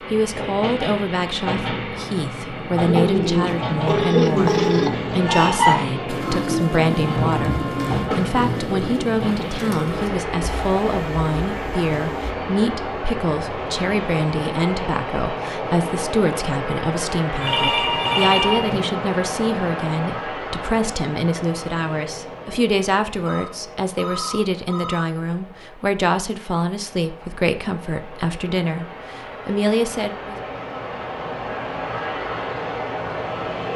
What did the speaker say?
He was called over Bagshot Heath, where the native chattered more and more, and Jocelyn took some brandy and water. In fact, when he drove into town, he was as full of wine, beer, meat, pickles, cherry brandy, and tobacco as the steward's cabin of a steam packet. The idea that he should never see her again depressed him in his lucid hours. A few days afterwards, as they were seated in the drawing room, where Joss had fallen asleep with great comfort after dinner, Amelia said